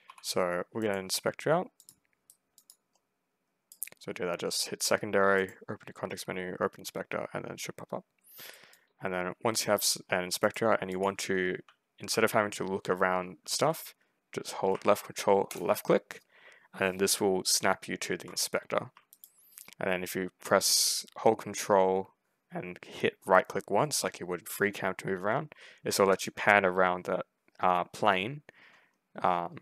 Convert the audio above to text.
So we're going to inspect route. So to do that, just hit secondary, open your context menu, open inspector, and then it should pop up. And then once you have an inspector and you want to, instead of having to look around stuff, just hold left control, left click, and this will snap you to the inspector. And then if you hold control and hit right click once, like you would FreeCam to move around, this will let you pan around that plane